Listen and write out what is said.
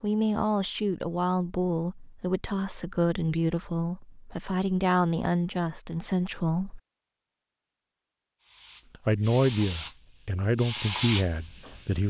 We may all shoot a wild bull that would toss the good and beautiful by fighting down the unjust and sensual. I had no idea, and I don't think he had, that he